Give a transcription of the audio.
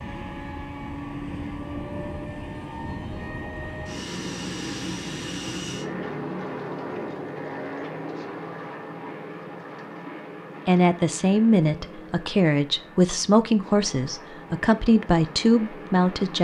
And at the same minute, a carriage with smoking horses, accompanied by two mounted